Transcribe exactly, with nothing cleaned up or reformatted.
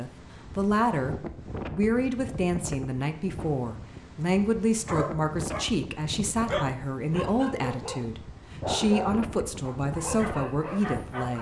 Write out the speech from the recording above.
The latter, wearied with dancing the night before, languidly stroked Margaret's cheek as she sat by her in the old attitude, she on a footstool by the sofa where Edith lay.